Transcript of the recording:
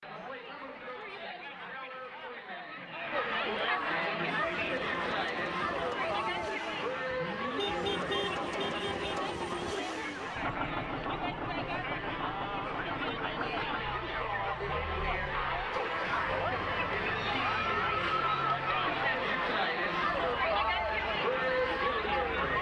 (no speech)